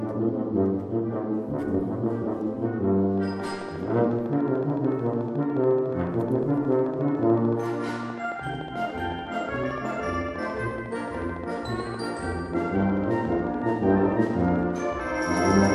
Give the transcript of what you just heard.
(no speech)